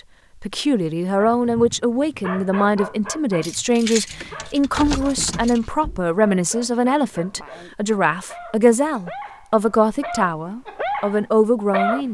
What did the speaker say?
peculiarly her own, and which awakened in the mind of intimidated strangers incongruous and improper reminiscences of an elephant, a giraffe, a gazelle, of a Gothic tower, of an overgrown inn.